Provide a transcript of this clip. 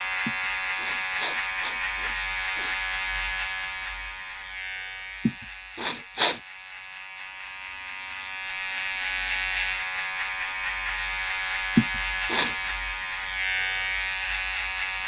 (no speech)